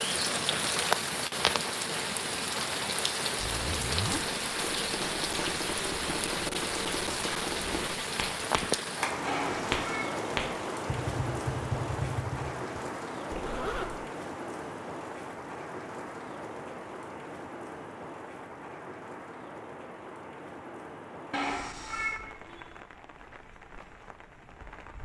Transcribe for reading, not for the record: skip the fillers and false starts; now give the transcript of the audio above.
(no speech)